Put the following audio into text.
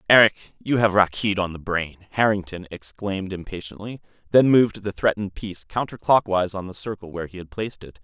Eric, you have Rakheed on the brain, Harrington exclaimed impatiently, then moved the threatened piece counterclockwise on the circle where he had placed it.